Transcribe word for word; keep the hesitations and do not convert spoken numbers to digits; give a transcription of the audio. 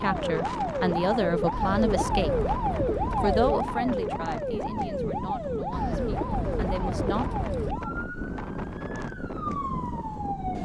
capture and the other of a plan of escape. For though a friendly tribe, these Indians were not Nuanga's people, and they must not